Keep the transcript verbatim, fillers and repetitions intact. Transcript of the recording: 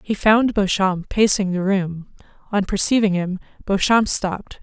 He found Beauchamp pacing the room. On perceiving him, Beauchamp stopped,